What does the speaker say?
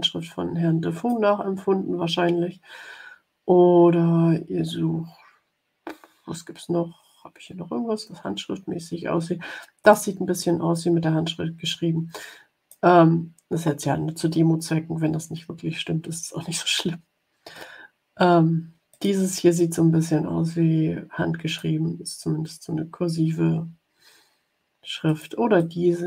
Schrift von Herrn Defoe nachempfunden wahrscheinlich. Oder ihr sucht, was gibt es noch? Habe ich hier noch irgendwas, das handschriftmäßig aussieht? Das sieht ein bisschen aus wie mit der Handschrift geschrieben. Das ist jetzt ja nur zu Demo-Zwecken, wenn das nicht wirklich stimmt, ist es auch nicht so schlimm. Dieses hier sieht so ein bisschen aus wie handgeschrieben, ist zumindest so eine kursive Schrift. Oder diese